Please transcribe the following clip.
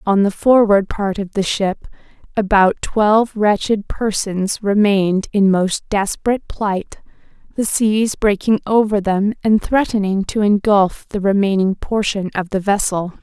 On the forward part of the ship, about 12 wretched persons remained in most desperate plight, the seas breaking over them and threatening to engulf the remaining portion of the vessel.